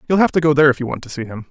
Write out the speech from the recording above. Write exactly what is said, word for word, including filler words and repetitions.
You'll have to go there if you want to see him.